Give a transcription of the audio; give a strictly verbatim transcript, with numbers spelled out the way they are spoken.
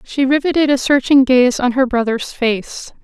She riveted a searching gaze on her brother's face.